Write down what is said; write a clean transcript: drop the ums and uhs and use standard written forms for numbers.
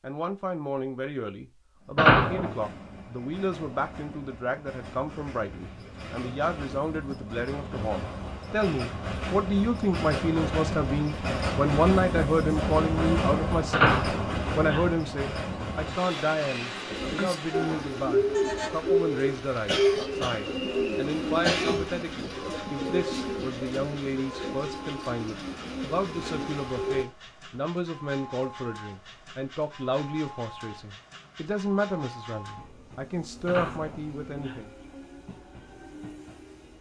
and one fine morning very early, about 8 o'clock, the wheelers were backed into the drag that had come from Brighton, and the yard resounded with the blaring of the horn. Tell me, what do you think my feelings must have been when one night I heard him calling me out of my sleep, when I heard him say, "I can't die, Annie," without bidding me goodbye. The woman raised her eyes, sighed, and inquired sympathetically if this was the young lady's first confinement. About the circular buffet, numbers of men called for a drink, and talked loudly of horse racing. "It doesn't matter, Mrs. Randall. I can stir up my tea with anything."